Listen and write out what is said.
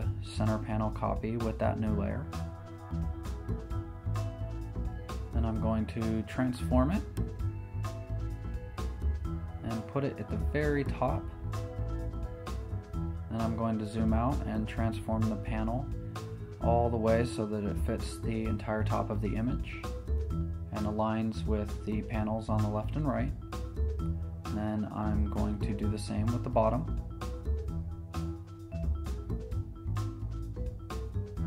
center panel copy with that new layer. And I'm going to transform it and put it at the very top. And I'm going to zoom out and transform the panel all the way so that it fits the entire top of the image and aligns with the panels on the left and right. And then I'm going to do the same with the bottom.